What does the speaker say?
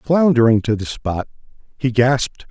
Floundering to the spot, he gasped